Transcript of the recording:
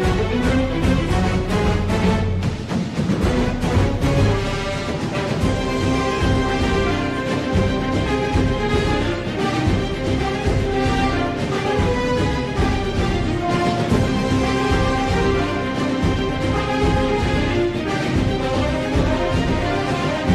(no speech)